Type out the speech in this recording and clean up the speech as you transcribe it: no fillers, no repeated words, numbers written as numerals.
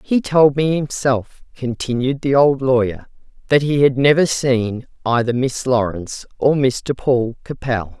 He told me himself, continued the old lawyer, that he had never seen either Miss Lawrence or Mr. Paul Capel.